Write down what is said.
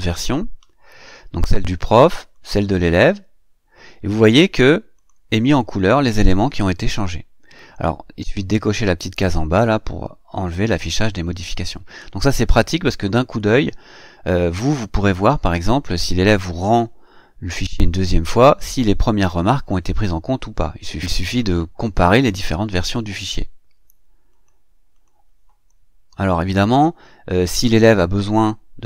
versions, donc celle du prof, celle de l'élève, et vous voyez que est mis en couleur les éléments qui ont été changés. Alors, il suffit de décocher la petite case en bas là pour enlever l'affichage des modifications. Donc ça c'est pratique parce que d'un coup d'œil, vous pourrez voir par exemple si l'élève vous rend le fichier une deuxième fois, si les premières remarques ont été prises en compte ou pas. Il suffit de comparer les différentes versions du fichier. Alors évidemment, si l'élève a besoin